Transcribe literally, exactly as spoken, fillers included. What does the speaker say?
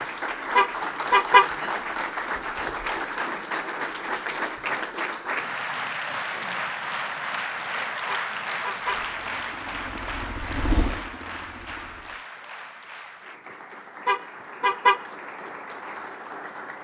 (no speech)